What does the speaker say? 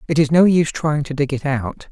It is no use trying to dig it out.